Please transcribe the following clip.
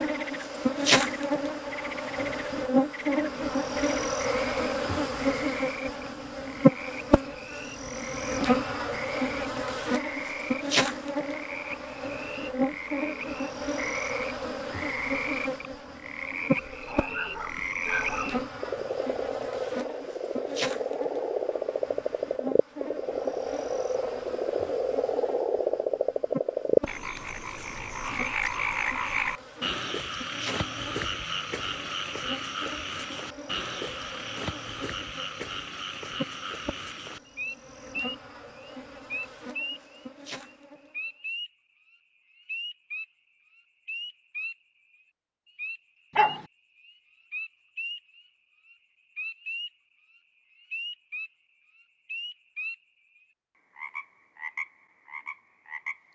(no speech)